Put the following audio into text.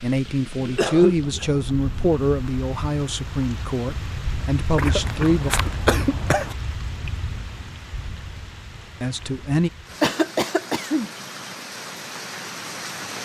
In 1842, he was chosen reporter of the Ohio Supreme Court and published 3 books as to any